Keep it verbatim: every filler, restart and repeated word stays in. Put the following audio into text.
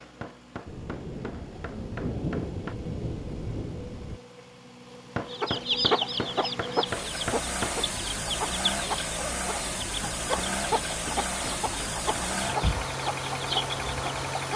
(no speech)